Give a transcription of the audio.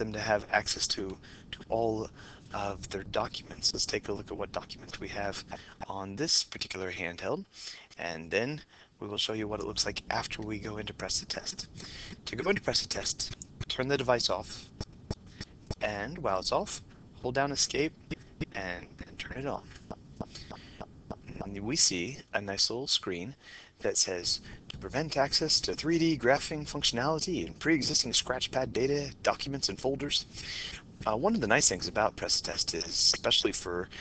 them to have access to all of their documents. Let's take a look at what documents we have on this particular handheld, and then we will show you what it looks like after we go into Press the Test. To go into Press the Test, turn the device off, and while it's off, hold down Escape and turn it on. And we see a nice little screen that says, to prevent access to 3D graphing functionality and pre-existing Scratchpad data, documents, and folders. One of the nice things about Press the Test is, especially for